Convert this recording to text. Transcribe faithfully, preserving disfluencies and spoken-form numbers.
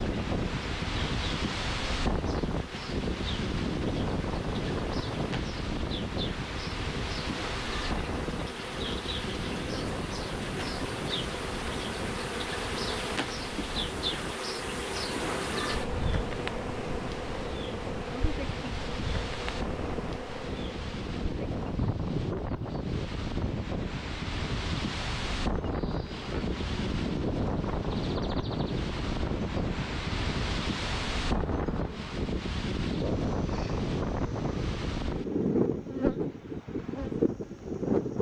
(no speech)